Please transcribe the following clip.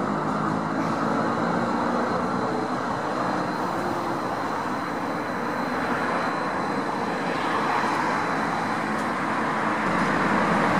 (no speech)